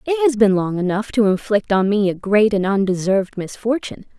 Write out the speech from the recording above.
It has been long enough to inflict on me a great and undeserved misfortune.